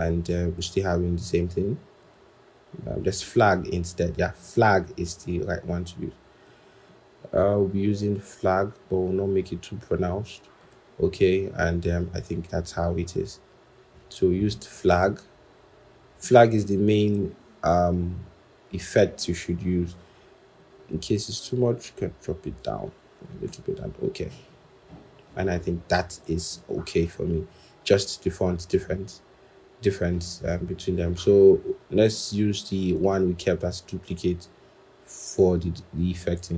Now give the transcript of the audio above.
and we're still having the same thing. Just flag instead. Yeah, flag is the right one to use. We'll be using flag, but we'll not make it too pronounced. Okay, and I think that's how it is. So we used flag. Flag is the main effect you should use. In case it's too much, you can drop it down a little bit, and okay. And I think that is okay for me. Just the font difference between them. So let's use the one we kept as duplicate for the effect.